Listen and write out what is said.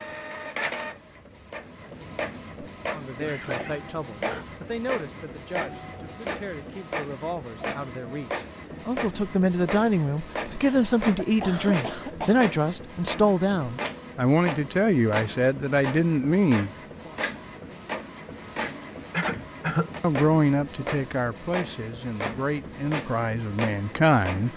Under there to incite trouble, but they noticed that the judge took good care to keep their revolvers out of their reach. Uncle took them into the dining room to give them something to eat and drink. Then I dressed and stole down. I wanted to tell you, I said, that I didn't mean growing up to take our places in the great enterprise of mankind.